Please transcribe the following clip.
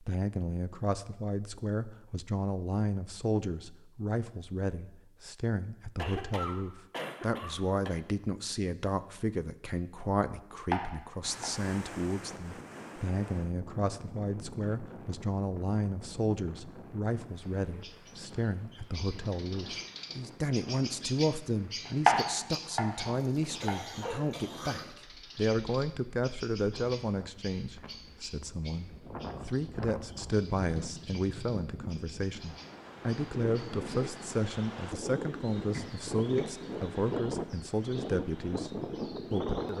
Diagonally across the wide square was drawn a line of soldiers, rifles ready, staring at the hotel roof. That was why they did not see a dark figure that came quietly creeping across the sand towards them. Diagonally across the wide square was drawn a line of soldiers, rifles ready, staring at the hotel roof. He's done it once too often, and he's got stuck some time in history and can't get back. They are going to capture the telephone exchange, said someone. 3 cadets stood by us, and we fell into conversation. I declared the first session of the Second Congress of Soviets, of Workers and Soldiers' Deputies open.